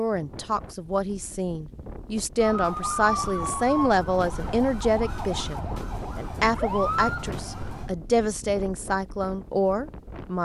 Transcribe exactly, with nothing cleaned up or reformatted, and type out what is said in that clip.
and talks of what he's seen. You stand on precisely the same level as an energetic bishop, an affable actress, a devastating cyclone, or